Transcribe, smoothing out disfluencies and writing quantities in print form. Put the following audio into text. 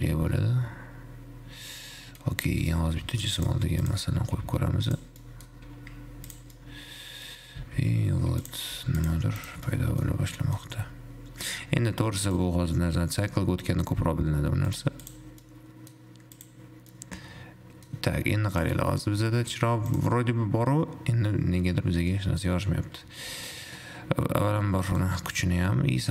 ne bo'ladi? Okey, hozir bitta jism oldiga masalan qo'yib ko'ramiz. Вот, nimadir paydo bo'la boshlamoqda. Endi to'g'risi bu hozir nazar cycle'ga o'tganda ko'proq bilinadi bu narsa. Tak, endi qaranglar, hozir bizda chiroq vроде бы bor, endi negadir bizga hech narsa yorishmayapti. Avvalambor shuni kuchini ham